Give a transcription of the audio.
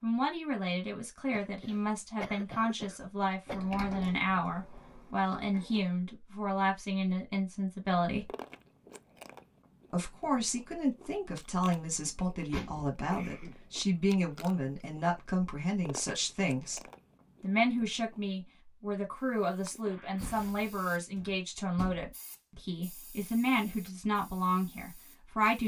From what he related, it was clear that he must have been conscious of life for more than an hour, while inhumed, before lapsing into insensibility. Of course, he couldn't think of telling Mrs. Pontellier all about it, she being a woman and not comprehending such things. The men who shook me were the crew of the sloop and some laborers engaged to unload it. He is the man who does not belong here, for I do